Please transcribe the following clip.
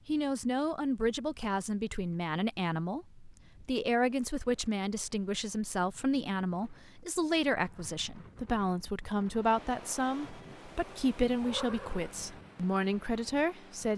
He knows no unbridgeable chasm between man and animal. The arrogance with which man distinguishes himself from the animal is the later acquisition. The balance would come to about that sum, but keep it and we shall be quits. Morning, creditor, said